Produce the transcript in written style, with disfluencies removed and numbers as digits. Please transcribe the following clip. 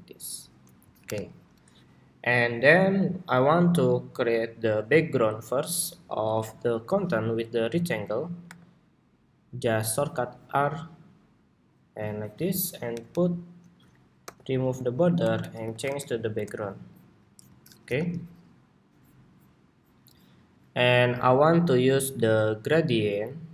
this. Okay, and then I want to create the background first of the content with the rectangle. Just shortcut R and like this, and remove the border and change to the background. Okay, and I want to use the gradient